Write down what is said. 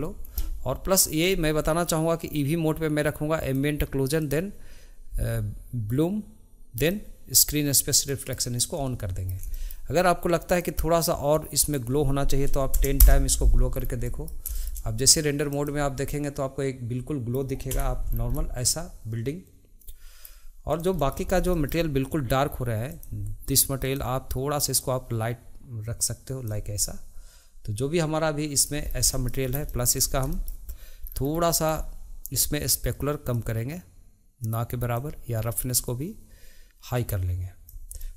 लो। और प्लस ये मैं बताना चाहूँगा कि ईवी मोड पे मैं रखूँगा ambient occlusion, then Bloom, then screen space reflection, इसको ऑन कर देंगे। अगर आपको लगता है कि थोड़ा सा और इसमें ग्लो होना चाहिए तो आप 10 टाइम इसको ग्लो करके देखो। अब जैसे रेंडर मोड में आप देखेंगे तो आपको एक बिल्कुल ग्लो दिखेगा, आप नॉर्मल ऐसा बिल्डिंग। और जो बाकी का जो मटेरियल बिल्कुल डार्क हो रहा है, दिस मटेरियल आप थोड़ा सा इसको आप लाइट रख सकते हो, लाइक ऐसा। तो जो भी हमारा भी इसमें ऐसा मटेरियल है, प्लस इसका हम थोड़ा सा इसमें स्पेकुलर कम करेंगे, ना के बराबर, या रफनेस को भी हाई कर लेंगे।